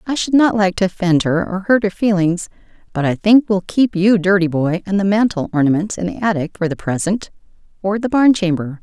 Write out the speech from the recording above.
I should not like to offend her or hurt her feelings, but I think we'll keep you, dirty boy, and the mantel ornaments in the attic for the present, or the barn chamber.